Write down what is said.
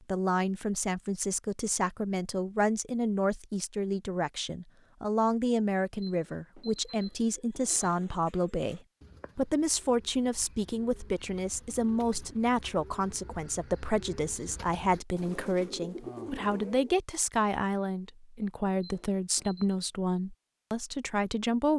The line from San Francisco to Sacramento runs in a northeasterly direction along the American River, which empties into San Pablo Bay. But the misfortune of speaking with bitterness is a most natural consequence of the prejudices I had been encouraging. But how did they get to Sky Island? Inquired the third snub-nosed one. Us to try to jump over.